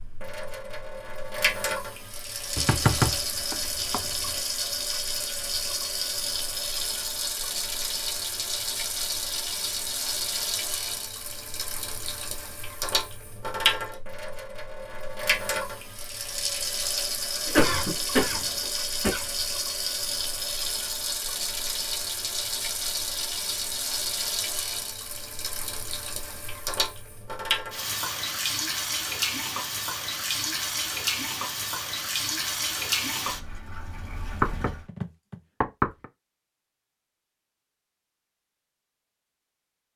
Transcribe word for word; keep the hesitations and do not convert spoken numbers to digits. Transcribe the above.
(no speech)